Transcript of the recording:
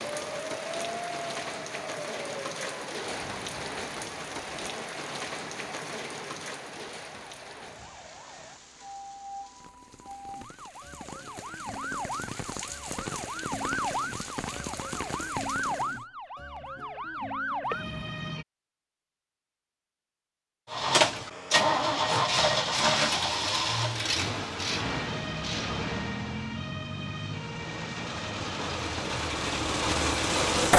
(no speech)